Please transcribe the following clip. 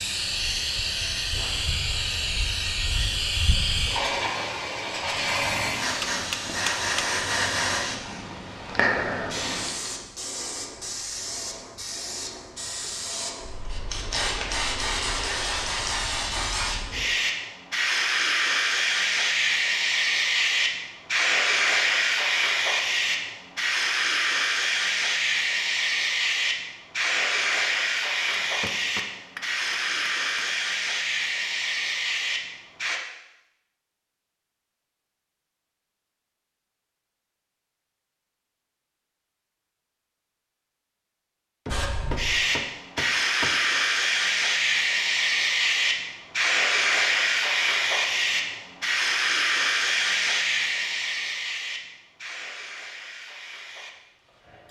(no speech)